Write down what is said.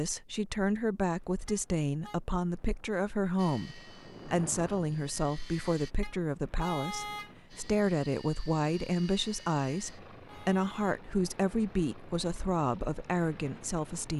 she turned her back with disdain upon the picture of her home, and settling herself before the picture of the palace, stared at it with wide, ambitious eyes, and a heart whose every beat was a throb of arrogant self-esteem.